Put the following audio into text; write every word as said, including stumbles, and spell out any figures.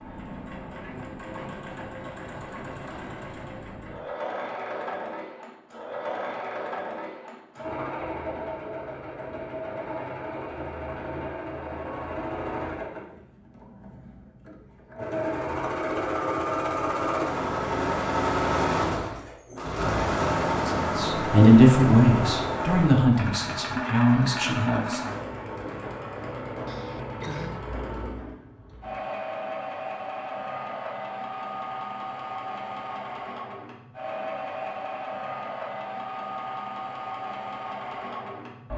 And in different ways during the hunting season. Hounds should have some.